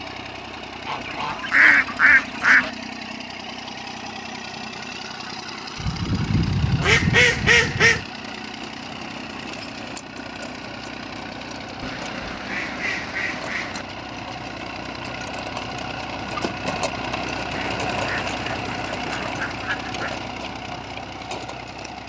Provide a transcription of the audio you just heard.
(no speech)